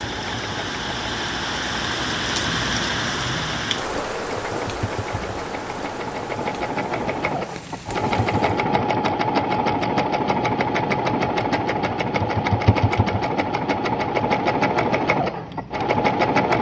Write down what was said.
(no speech)